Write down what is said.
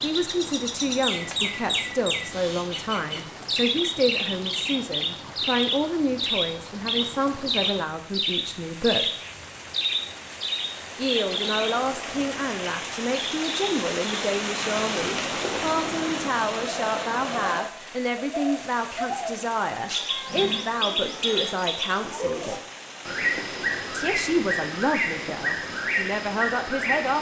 He was considered too young to be kept still for so long a time, so he stayed at home with Susan, trying all the new toys and having samples read aloud from each new book. Yield, and I will ask King Anlaf to make you a general in the Danish army. Castle and tower shalt thou have, and everything that thou canst desire, if thou but do as I counsel thee. Yes, she was a lovely girl. He never held up his head